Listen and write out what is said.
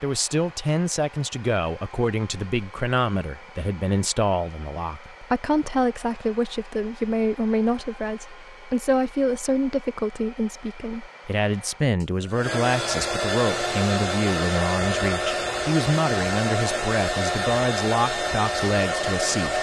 There was still 10 seconds to go, according to the big chronometer that had been installed in the lock. I can't tell exactly which of them you may or may not have read, and so I feel a certain difficulty in speaking. It added spin to his vertical axis, but the rope came into view within arm's reach. He was muttering under his breath as the guards locked Doc's legs to a seat